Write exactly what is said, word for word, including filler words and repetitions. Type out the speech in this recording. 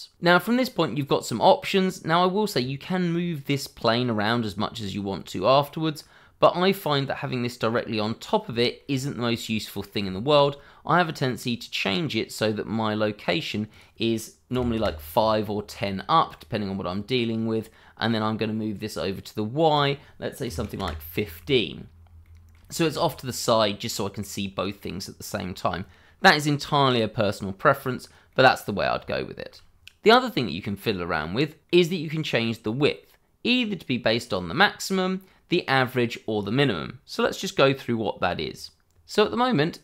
Now from this point you've got some options. Now I will say you can move this plane around as much as you want to afterwards, but I find that having this directly on top of it isn't the most useful thing in the world. I have a tendency to change it so that my location is normally like five or ten up, depending on what I'm dealing with, and then I'm going to move this over to the Y, let's say something like fifteen. So it's off to the side just so I can see both things at the same time. That is entirely a personal preference, but that's the way I'd go with it. The other thing that you can fiddle around with is that you can change the width, either to be based on the maximum, the average, or the minimum. So let's just go through what that is. So at the moment,